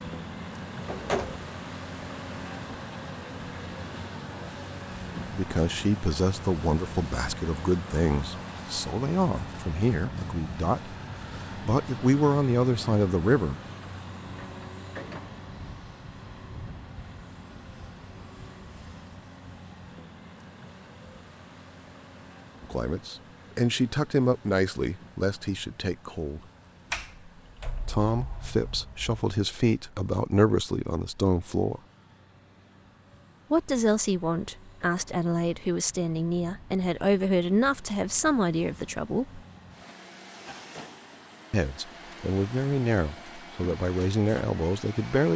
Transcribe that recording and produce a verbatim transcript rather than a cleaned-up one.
Because she possessed a wonderful basket of good things. So they are, from here, agreed Dot. But if we were on the other side of the river... Climates, and she tucked him up nicely, lest he should take cold. Tom Phipps shuffled his feet about nervously on the stone floor. "What does Elsie want?" asked Adelaide, who was standing near, and had overheard enough to have some idea of the trouble. Heads, and was very narrow, so that by raising their elbows they could barely